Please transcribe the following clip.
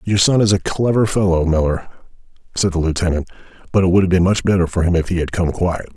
"Your son is a clever fellow, Miller," said the lieutenant, "but it would have been much better for him if he had come quiet."